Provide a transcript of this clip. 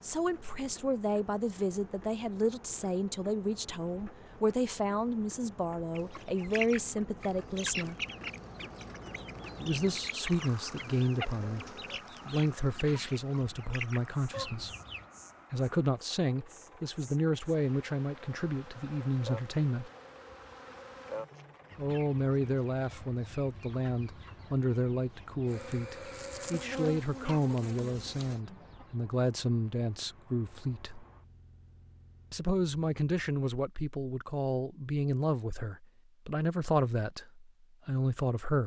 So impressed were they by the visit that they had little to say until they reached home, where they found Mrs. Barlow a very sympathetic listener. It was this sweetness that gained upon me. At length her face was almost a part of my consciousness. As I could not sing, this was the nearest way in which I might contribute to the evening's entertainment. Oh, merry their laugh when they felt the land under their light, cool feet. Each laid her comb on the yellow sand, and the gladsome dance grew fleet. I suppose my condition was what people would call being in love with her, but I never thought of that. I only thought of her.